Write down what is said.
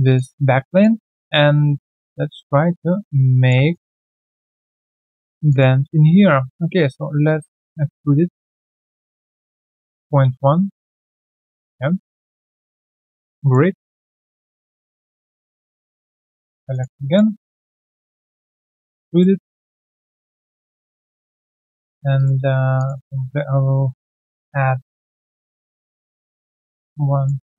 this backplane, and let's try to make them in here. Okay, so let's extrude it 0.1. Yep, great. Select again, extrude it, and I will add 1